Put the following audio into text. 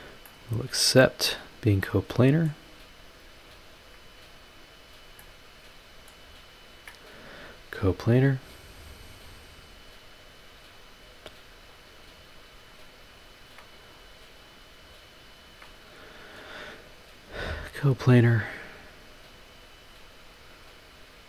We'll accept being coplanar. Coplanar. Coplanar.